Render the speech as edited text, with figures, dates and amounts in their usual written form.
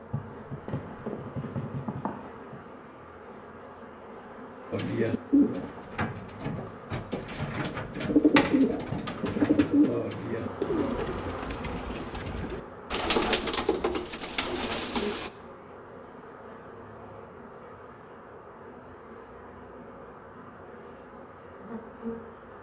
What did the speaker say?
Oh iya. Oh iya.